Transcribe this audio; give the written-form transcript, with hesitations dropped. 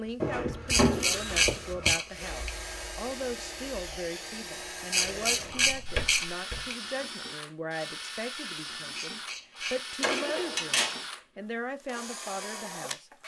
link I was printing was to go about the house, although still very feeble, and I was conducted not to the judgment room where I had expected to be taken, but to the mother's room, and there I found the father of the house,